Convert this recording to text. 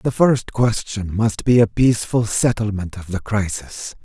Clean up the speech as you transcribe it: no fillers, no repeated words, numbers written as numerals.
The first question must be a peaceful settlement of the crisis.